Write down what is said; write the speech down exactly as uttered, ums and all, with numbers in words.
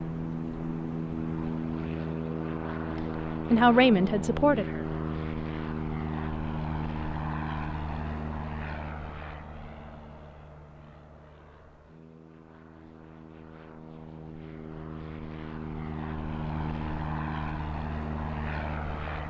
and how Raymond had supported her.